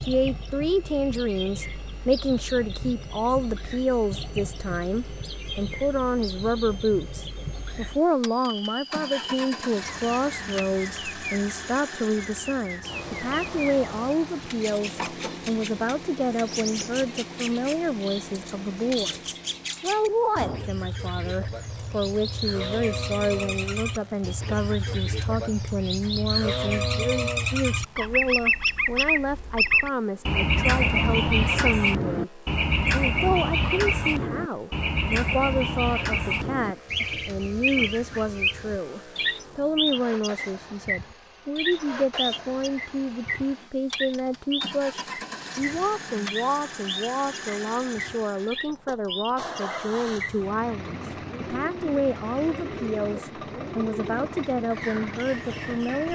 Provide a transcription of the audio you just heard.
She ate 3 tangerines, making sure to keep all the peels this time, and put on his rubber boots. Before long, my father came to a crossroads and he stopped to read the signs. He packed away all the peels and was about to get up when he heard the familiar voices of the boys. "Well, what?" said my father, for which he was very sorry when he looked up and discovered he was talking to an enormous and very fierce gorilla. When I left, I promised I'd try to help him someday, although I couldn't see how. My father thought of the cat and knew this wasn't true. "Tell me, Rhinoceros," he said, "where did you get that fine tube of toothpaste and that toothbrush?" We walked and walked and walked along the shore looking for the rocks that joined the 2 islands. He packed away all the peels and was about to get up when he heard the familiar